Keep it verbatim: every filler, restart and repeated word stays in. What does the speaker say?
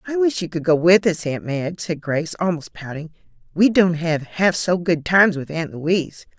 I wish you could go with us, Aunt Madge, said Grace, almost pouting. We don't have half so good times with Aunt Louise.